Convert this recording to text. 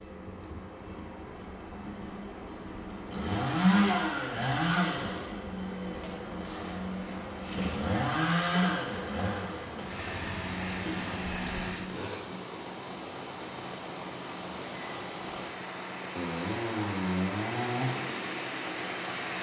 (no speech)